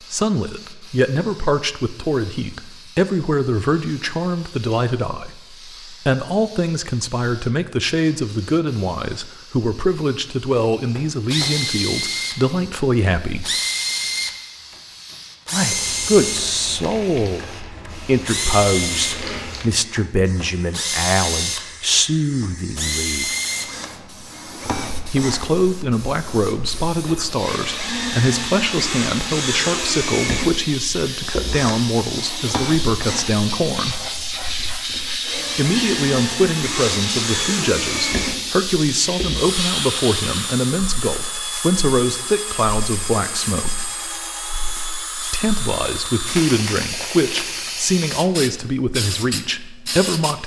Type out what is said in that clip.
Sunlit, yet never parched with torrid heat, everywhere their verdure charmed the delighted eye. And all things conspired to make the shades of the good and wise, who were privileged to dwell in these Elysian fields, delightfully happy. My good soul, interposed Mr. Benjamin Allen soothingly. He was clothed in a black robe spotted with stars, and his fleshless hand held the sharp sickle with which he is said to cut down mortals as the reaper cuts down corn. Immediately on quitting the presence of the three judges, Hercules saw them open out before him an immense gulf, whence arose thick clouds of black smoke. Tantalized with food and drink, which, seeming always to be within his reach, ever mocked